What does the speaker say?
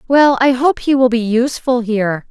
Well, I hope he will be useful here.